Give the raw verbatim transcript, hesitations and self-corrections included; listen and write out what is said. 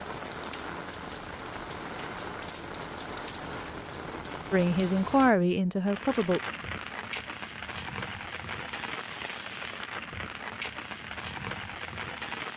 Bring his inquiry into her probable